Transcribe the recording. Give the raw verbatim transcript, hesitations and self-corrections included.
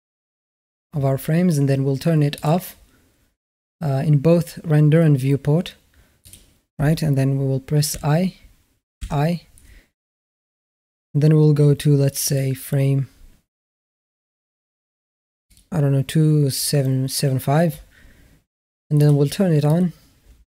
of our frames, and then we'll turn it off uh, in both render and viewport, right? And then we will press I, I, and then we'll go to, let's say, frame, I don't know, two seven seven five, and then we'll turn it on,